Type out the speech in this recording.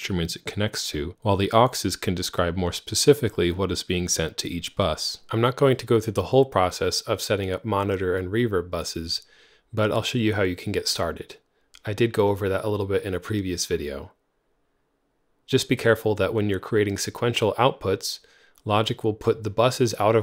instruments it connects to, while the auxes can describe more specifically what is being sent to each bus. I'm not going to go through the whole process of setting up monitor and reverb buses, but I'll show you how you can get started. I did go over that a little bit in a previous video. Just be careful that when you're creating sequential outputs, Logic will put the buses out of